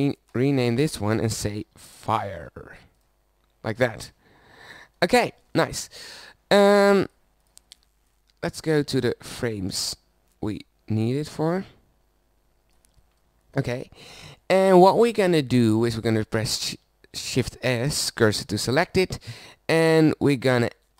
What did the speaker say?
rename this one and say fire. Like that. Okay, nice. Let's go to the frames we need it for. Okay, and what we're gonna do is we're gonna press Shift S, cursor to select it, and we're gonna